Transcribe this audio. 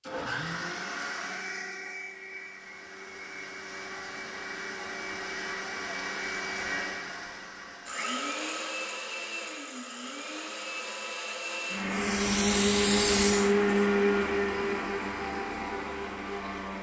(no speech)